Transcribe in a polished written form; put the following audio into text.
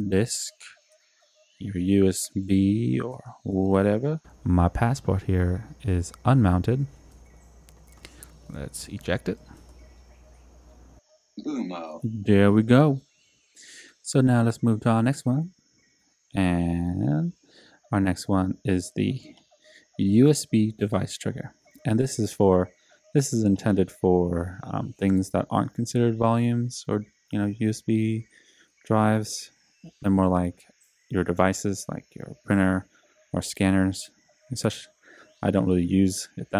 disk, your USB or whatever. My passport here is unmounted. Let's eject it. There we go. So now let's move to our next one. And our next one is the USB device trigger. And this is intended for things that aren't considered volumes or USB drives. They're more like your devices, like your printer or scanners and such. I don't really use it that